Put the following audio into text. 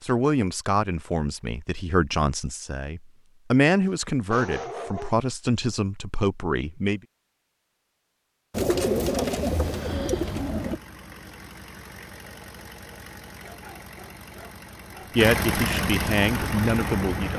Sir William Scott informs me that he heard Johnson say, "A man who is converted from Protestantism to Popery may be..." Yet if he should be hanged, none of them will eat him.